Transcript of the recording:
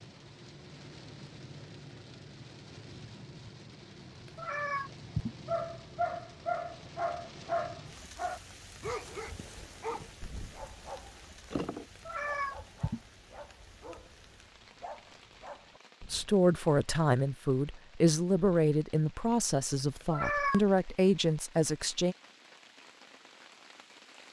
Stored for a time in food, is liberated in the processes of thought. Indirect agents as exchange